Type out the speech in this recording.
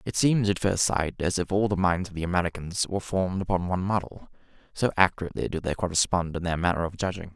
It seems at first sight as if all the minds of the Americans were formed upon one model, so accurately do they correspond in their manner of judging.